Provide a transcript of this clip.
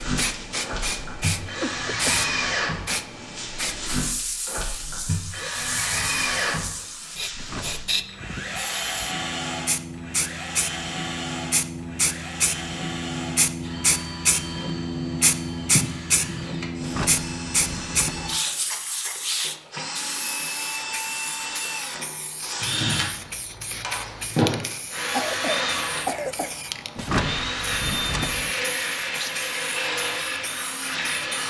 (no speech)